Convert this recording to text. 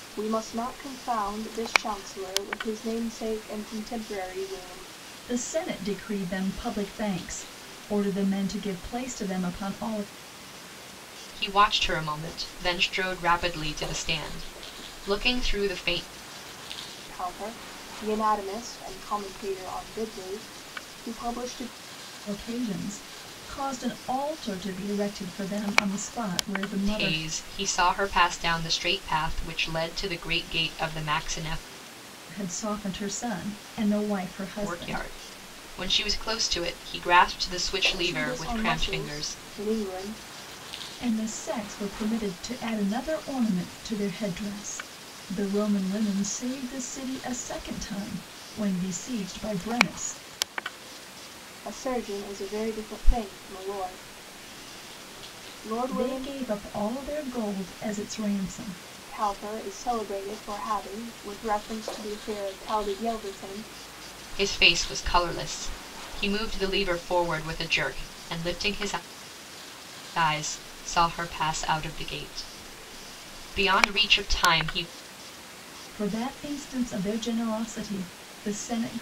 We must not confound this chancellor with his namesake and contemporary William. The Senate decreed them public thanks, ordered the men to give place to them upon all. He watched her a moment, then strode rapidly to the stand, looking through the faint. Cowper, the anatomist and commentator on Ridley, who published occasions, caused an altar to be erected for them on the spot where the mother. He saw her pass down the straight path which led to the great gate of the Maxineff. Had softened her son, and no wife her husband. Workyard. When she was close to it, he grasped the switch lever with cramped fingers. In England, and the sex were permitted to add another ornament to their headdress. The Roman women saved the city a second time when besieged by Brennus. A surgeon is a very different thing from a lord. Lord William gave up all their gold as its ransom. Cowper is celebrated for having, with reference to the affair of Talbot Yelverton. His face was colorless. He moved the lever forward with a jerk, and lifting his eyes, saw her pass out of the gate. Beyond reach of time, he... For that instance of their generosity, the Senate